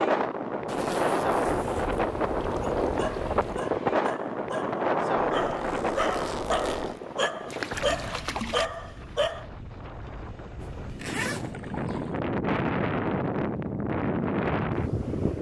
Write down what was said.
(no speech)